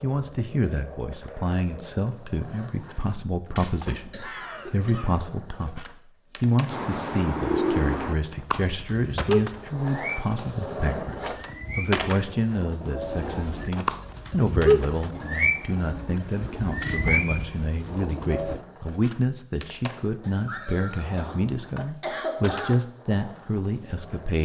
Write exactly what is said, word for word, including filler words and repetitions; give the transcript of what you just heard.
He wants to hear that voice applying itself to every possible proposition, every possible topic. He wants to see those characteristic gestures against every possible background. Of the question of the sex instinct, I know very little, and I do not think that it counts for very much in a really great way. A weakness that she could not bear to have me discover was just that early escapade